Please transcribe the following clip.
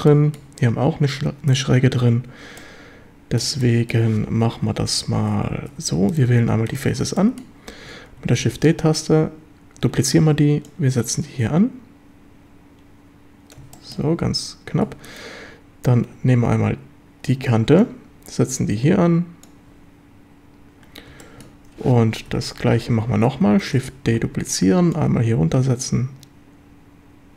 drin. Wir haben auch eine Schräge drin. Deswegen machen wir das mal so. Wir wählen einmal die Faces an. Mit der Shift-D-Taste duplizieren wir die. Wir setzen die hier an. So, ganz knapp. Dann nehmen wir einmal die Kante, setzen die hier an. Und das gleiche machen wir nochmal. Shift-D duplizieren, einmal hier runtersetzen.